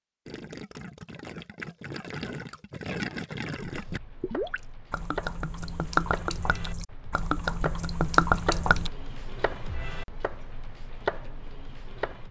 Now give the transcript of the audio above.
(no speech)